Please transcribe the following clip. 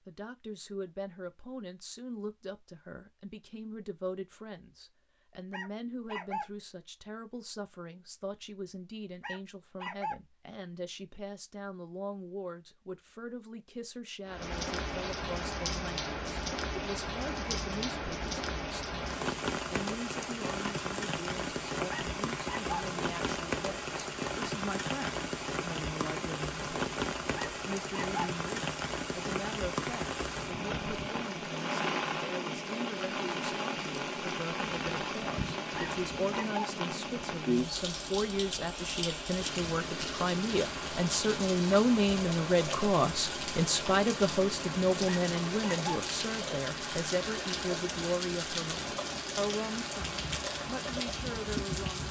The doctors who had been her opponents soon looked up to her and became her devoted friends, and the men who had been through such terrible sufferings thought she was indeed an angel from heaven, and as she passed down the long wards would furtively kiss her shadow as it fell across their blankets. It was hard to get the newspapers in those times, and news of the armies and their doings was often weeks behind the actual events. "This is my friend," Marie Marjorie continued, "Mr. Eugene Wayburn. As a matter of fact, the work performed in this little jail is indirectly responsible for the birth of the Red Cross, which was organized in Switzerland some 4 years after she had finished her work at the Crimea, and certainly no name in the Red Cross, in spite of the host of noble men and women who have served there, has ever equaled the glory of her name." "Oh, well, Mr. Holmes, let me be sure there were wrong